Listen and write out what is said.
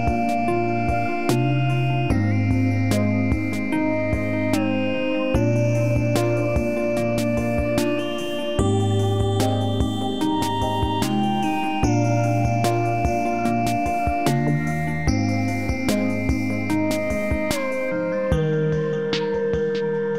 (no speech)